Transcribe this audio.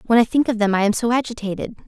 When I think of them, I am so agitated.